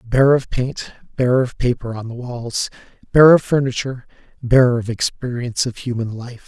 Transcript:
bare of paint, bare of paper on the walls, bare of furniture, bare of experience of human life.